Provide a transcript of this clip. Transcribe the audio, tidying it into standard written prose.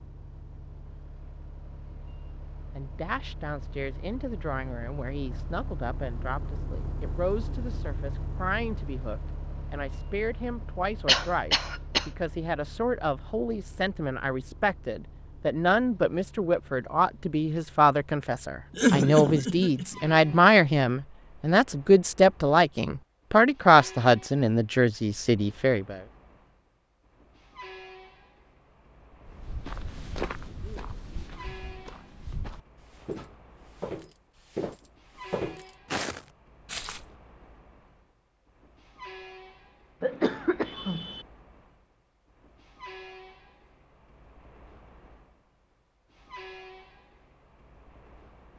and dashed downstairs into the drawing room, where he snuggled up and dropped asleep. It rose to the surface, crying to be hooked, and I spared him twice or thrice, because he had a sort of holy sentiment I respected, that none but Mr. Whitford ought to be his father confessor. I know of his deeds, and I admire him, and that's a good step to liking. Party crossed the Hudson in the Jersey City ferry boat.